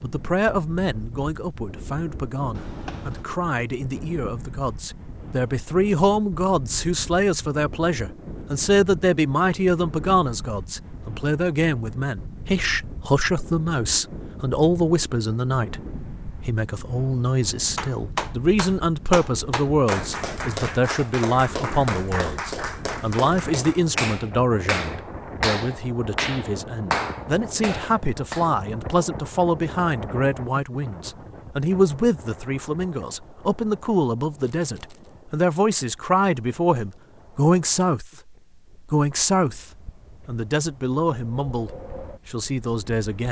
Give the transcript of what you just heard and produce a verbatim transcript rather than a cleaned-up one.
But the prayer of men going upward found Pagan, and cried in the ear of the gods, There be three home gods who slay us for their pleasure, and say that they be mightier than Pegana's gods, and play their game with men. Hish husheth the mouse, and all the whispers in the night. He maketh all noises still. The reason and purpose of the worlds is that there should be life upon the worlds, and life is the instrument of Dorozhand, wherewith he would achieve his end. Then it seemed happy to fly, and pleasant to follow behind great white wings, and he was with the three flamingos, up in the cool above the desert, and their voices cried before him, Going south, going south, and the desert below him mumbled, Shall see those days again.